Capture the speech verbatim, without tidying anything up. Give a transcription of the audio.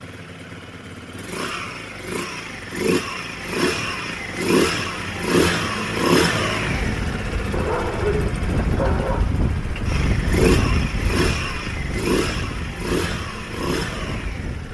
(no speech)